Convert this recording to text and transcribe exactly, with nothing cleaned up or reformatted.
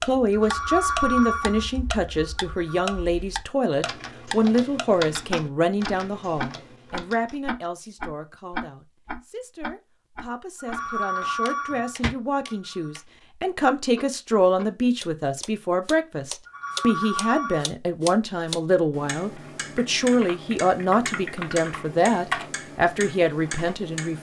Chloe was just putting the finishing touches to her young lady's toilet when little Horace came running down the hall and, rapping on Elsie's door, called out, "Sister, Papa says put on a short dress and your walking shoes and come take a stroll on the beach with us before breakfast." He had been at one time a little wild, but surely he ought not to be condemned for that after he had repented and